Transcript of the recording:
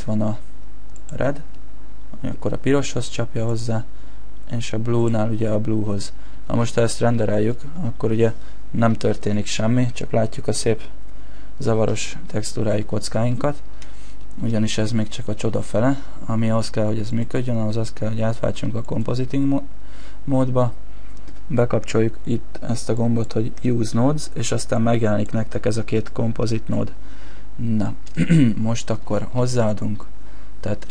Itt van a red, akkor a piroshoz csapja hozzá, és a blue-nál ugye a bluehoz. Na most ha ezt rendereljük, akkor ugye nem történik semmi, csak látjuk a szép zavaros textúrájú kockáinkat, ugyanis ez még csak a csoda fele, ami ahhoz kell, hogy ez működjön, ahhoz az kell, hogy átváltsunk a compositing módba, bekapcsoljuk itt ezt a gombot, hogy Use Nodes, és aztán megjelenik nektek ez a két composite node. Na, most akkor hozzáadunk, tehát